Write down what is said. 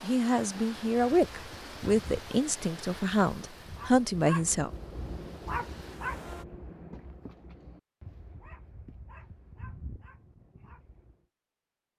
He has been here a week, with the instinct of a hound, hunting by himself.